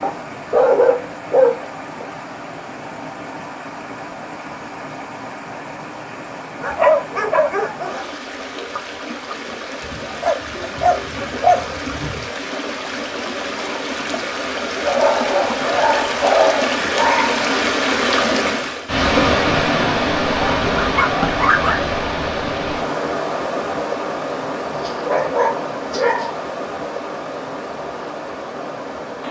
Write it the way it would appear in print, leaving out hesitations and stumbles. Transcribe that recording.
(no speech)